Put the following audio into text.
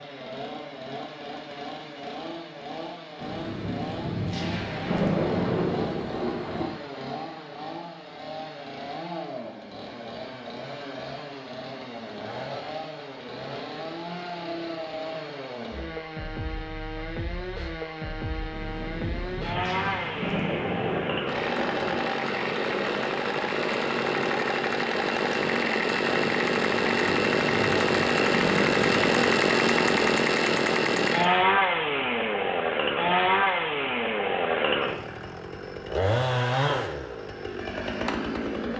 (no speech)